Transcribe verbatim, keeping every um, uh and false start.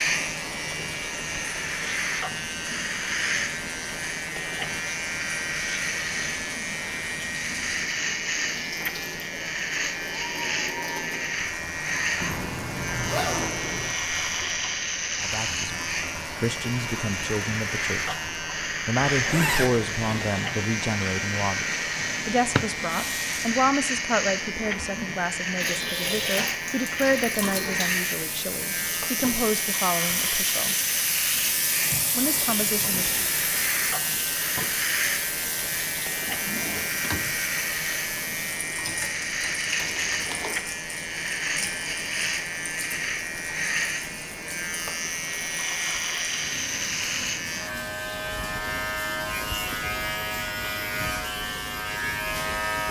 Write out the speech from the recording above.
Christians become children of the church. No matter who pours upon them the regenerating water. The desk was brought, and while Missus Cartwright prepared a second glass of negus for the vicar, who declared that the night was unusually chilly, he composed the following epistle. When this composition was